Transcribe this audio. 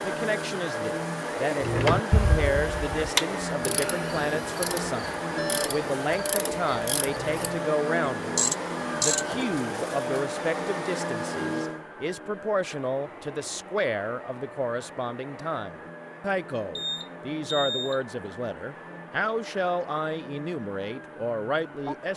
The connection is looped. Then if one compares the distance of the different planets from the Sun with the length of time they take to go round one, the cube of the respective distances is proportional to the square of the corresponding time. Tycho, these are the words of his letter. How shall I enumerate or rightly estimate